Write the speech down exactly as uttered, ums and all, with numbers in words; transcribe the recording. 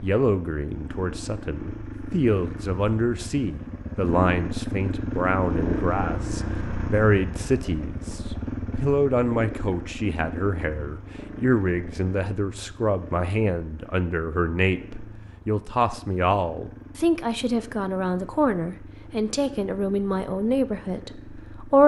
Yellow-green towards Sutton, fields of undersea, the lines faint brown in grass, buried cities. Pillowed on my coat she had her hair, earwigs in the heather scrub my hand under her nape. You'll toss me all. Think I should have gone around the corner and taken a room in my own neighborhood. Or